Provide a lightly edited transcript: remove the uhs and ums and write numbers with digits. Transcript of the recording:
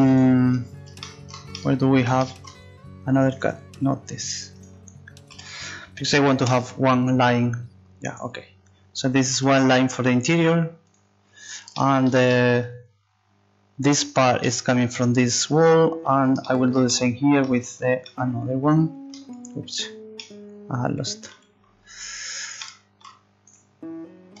Where do we have another cut? Not this, because I want to have one line. Yeah, okay. So this is one line for the interior, and this part is coming from this wall, and I will do the same here with another one. Oops, I lost.